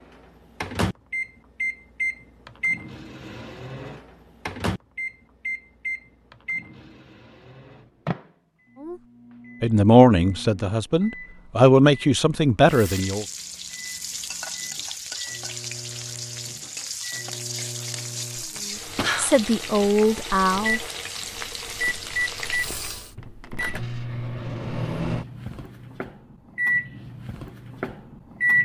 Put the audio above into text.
In the morning, said the husband, I will make you something better than your... said the old owl.